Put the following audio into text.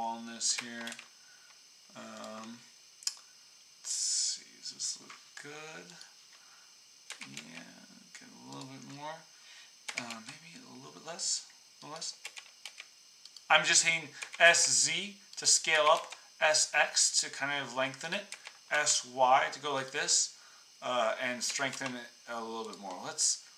on this here. Let's see, does this look good? Yeah, get a little bit more. Maybe a little bit less. A little less. I'm just hitting SZ to scale up, SX to kind of lengthen it, SY to go like this, and strengthen it a little bit more. Let's